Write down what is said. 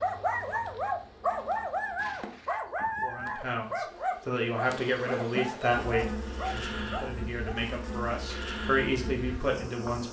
400 pounds. So that you'll have to get rid of the leaves that way. Put it here to make up for us. Very easily be put into one